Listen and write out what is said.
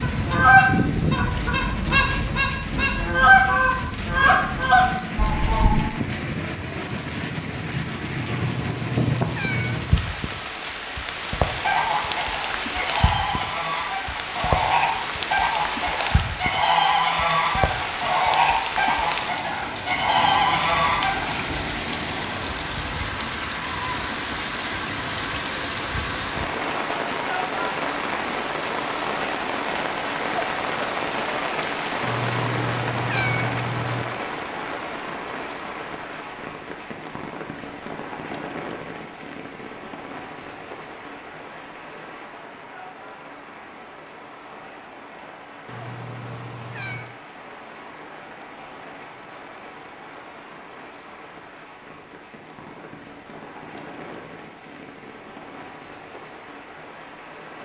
(no speech)